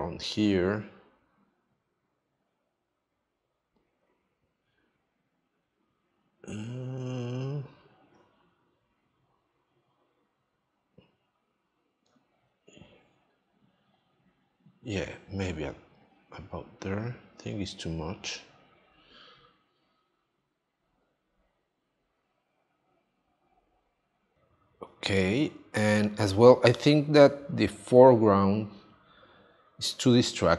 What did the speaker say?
around here. Yeah, maybe about there. I think it's too much. Okay, and as well, I think that the foreground is too distracting.